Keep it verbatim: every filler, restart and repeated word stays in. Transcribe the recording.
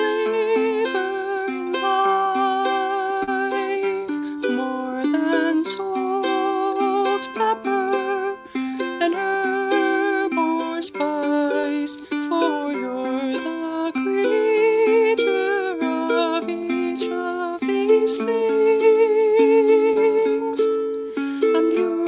(no speech)